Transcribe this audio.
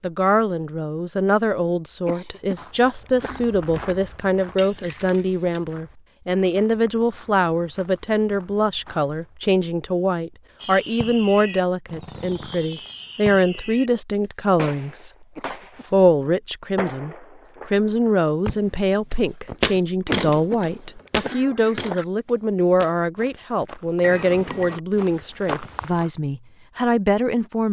The garland rose, another old sort, is just as suitable for this kind of growth as Dundee Rambler, and the individual flowers of a tender blush color, changing to white, are even more delicate and pretty. They are in 3 distinct colorings: full, rich crimson, crimson rose, and pale pink, changing to dull white. A few doses of liquid manure are a great help when they are getting towards blooming strength. Advise me, had I better inform